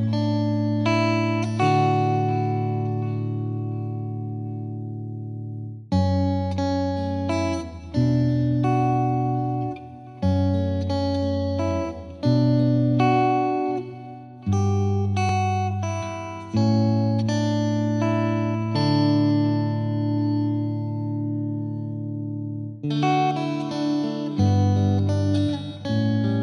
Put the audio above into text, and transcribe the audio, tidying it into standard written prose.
(no speech)